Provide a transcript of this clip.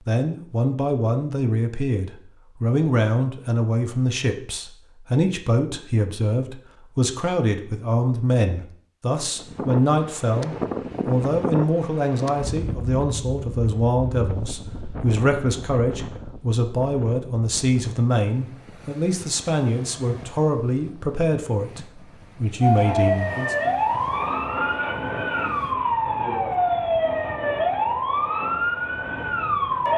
Then, one by one, they reappeared, rowing round and away from the ships, and each boat, he observed, was crowded with armed men. Thus, when night fell, although in mortal anxiety of the onslaught of those wild devils, whose reckless courage was a byword on the seas of the main, at least the Spaniards were tolerably prepared for it, which you may deem